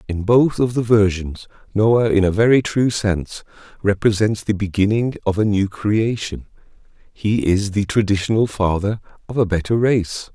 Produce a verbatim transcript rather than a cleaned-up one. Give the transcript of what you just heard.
In both of the versions, Noah, in a very true sense, represents the beginning of a new creation. He is the traditional father of a better race.